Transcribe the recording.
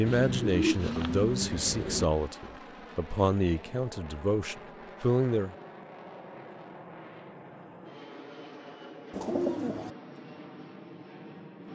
The imagination of those who seek solitude, upon the account of devotion, filling their